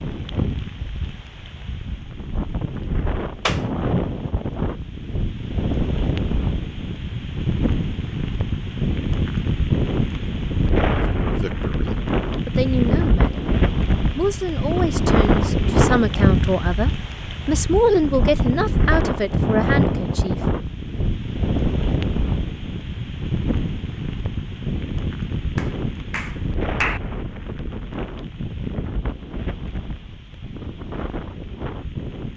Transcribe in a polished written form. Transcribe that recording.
Victory. But then you know, madam, muslin always turns to some account or other. Miss Morland will get enough out of it for a handkerchief.